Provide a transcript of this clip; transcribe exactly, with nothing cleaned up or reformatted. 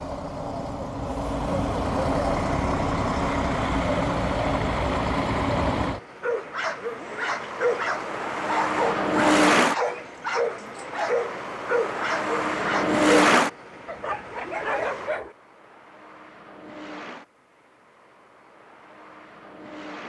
(no speech)